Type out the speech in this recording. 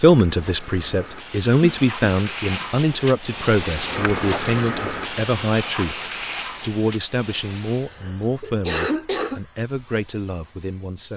Fulfillment of this precept is only to be found in uninterrupted progress toward the attainment of ever higher truth, toward establishing more and more firmly an ever greater love within oneself.